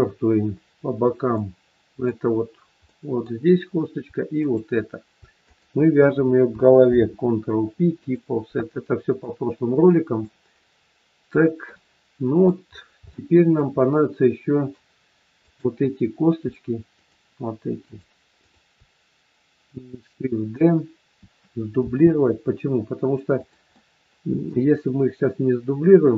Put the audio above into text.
Стартуем по бокам. Это вот здесь косточка и вот это. Мы вяжем ее к голове. Ctrl-P, Keep Offset. Это все по прошлым роликам. Так, ну вот, теперь нам понадобится еще вот эти косточки. Вот эти. Сдублировать. Почему? Потому что если мы их сейчас не сдублируем,